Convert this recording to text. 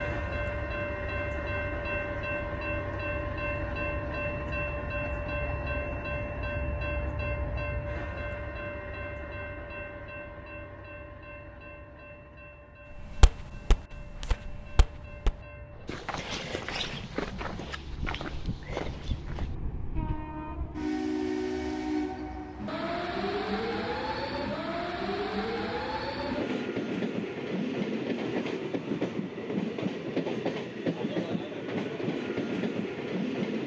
(no speech)